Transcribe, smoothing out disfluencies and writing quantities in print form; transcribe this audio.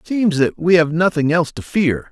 Seems that we have nothing else to fear.